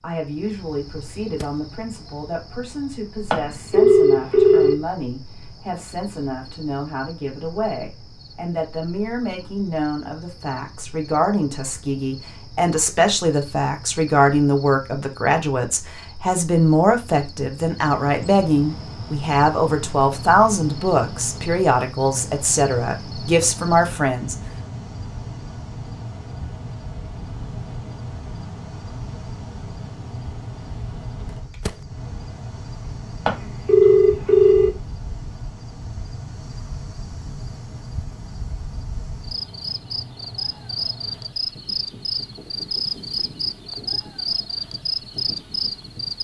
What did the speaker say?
I have usually proceeded on the principle that persons who possess sense enough to earn money have sense enough to know how to give it away, and that the mere making known of the facts regarding Tuskegee, and especially the facts regarding the work of the graduates, has been more effective than outright begging. We have over 12,000 books, periodicals, etc., gifts from our friends.